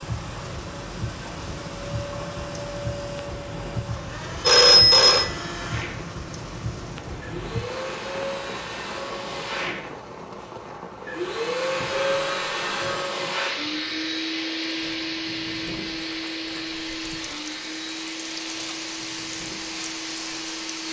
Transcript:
(no speech)